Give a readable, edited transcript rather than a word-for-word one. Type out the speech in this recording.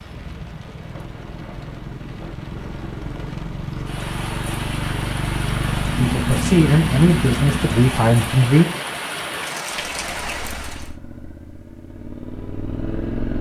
You will proceed in any business that we find convenient.